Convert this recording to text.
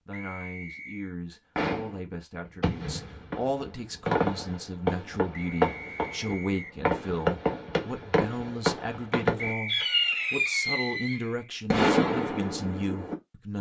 thine eyes, ears, all thy best attributes, all that takes cognizance of natural beauty, shall wake and fill. What boundless aggregate of all, what subtle indirection of significance in you,